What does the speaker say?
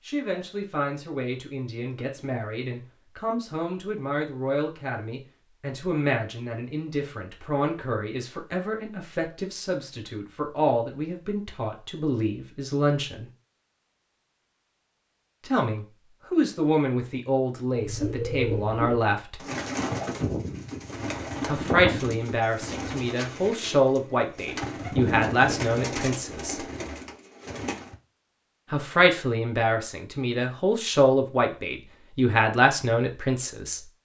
She eventually finds her way to India and gets married, and comes home to admire the Royal Academy, and to imagine that an indifferent prawn curry is forever an effective substitute for all that we have been taught to believe is luncheon. Tell me, who is the woman with the old lace at the table on our left? How frightfully embarrassing to meet a whole shoal of whitebait you had last known at Prince's. How frightfully embarrassing to meet a whole shoal of whitebait you had last known at Prince's.